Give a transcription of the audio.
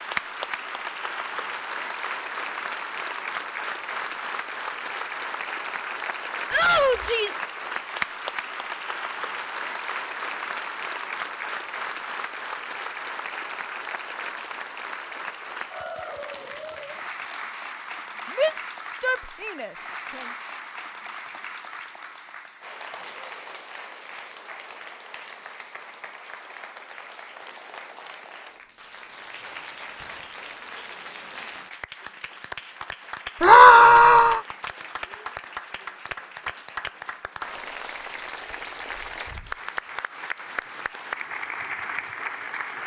Oh, jeez. Mr. Penis.